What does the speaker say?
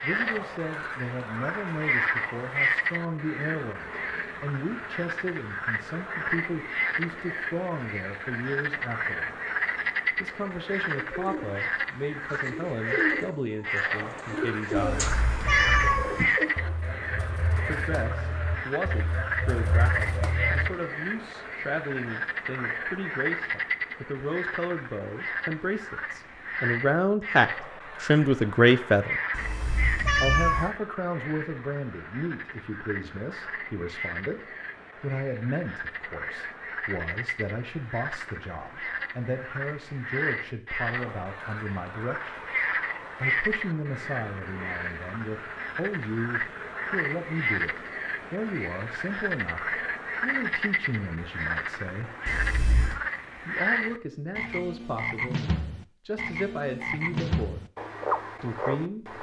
Visitors said they had never noticed before how strong the air was, and weak-chested and consumptive people used to throng there for years afterward. This conversation with Papa made Cousin Helen doubly interested in Katie's eyes. Her dress wasn't very graphic, a sort of loose traveling thing of pretty graceful, with a rose-colored bow and bracelets, and a round hat trimmed with a gray feather. "I'll have half a crown's worth of brandy, neat, if you please, miss," he responded. What I had meant, of course, was that I should boss the job, and that Harris and George should potter about under my direction, by pushing them aside every now and then with, "Oh, you, here, let me do it. There you are, simple enough," really teaching them, as you might say. "You all look as natural as possible, just as if I had seen you before. Some cream,